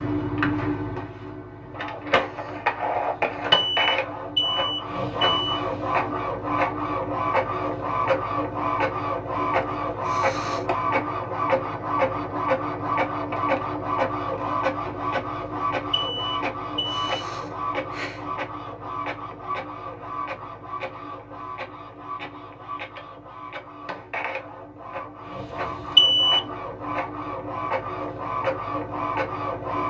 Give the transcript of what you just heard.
(no speech)